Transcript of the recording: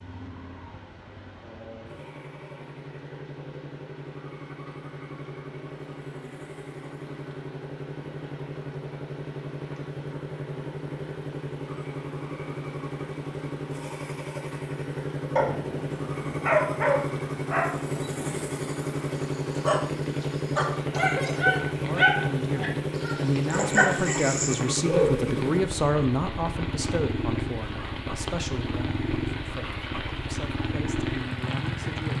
Death was received with a degree of sorrow not often bestowed upon foreigner, especially when it's like a place to be in a situation.